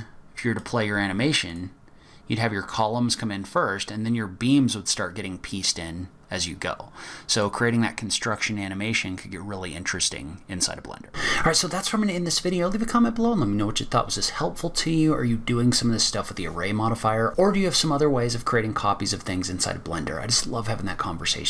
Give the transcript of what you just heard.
if you were to play your animation, you'd have your columns come in first, and then your beams would start getting pieced in as you go. So creating that construction animation could get really interesting inside of Blender. All right, so that's where I'm going to end this video. Leave a comment below and let me know what you thought. Was this helpful to you? Are you doing some of this stuff with the array modifier? Or do you have some other ways of creating copies of things inside of Blender? I just love having that conversation.